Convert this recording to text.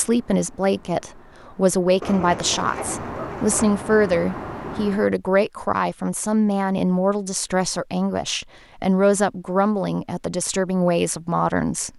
asleep in his blanket, was awakened by the shots. Listening further, he heard a great cry from some man in mortal distress or anguish, and rose up grumbling at the disturbing ways of moderns.